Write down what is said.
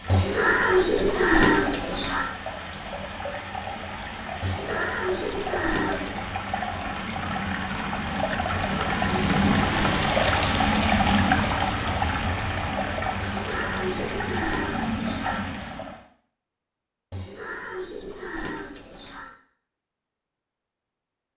(no speech)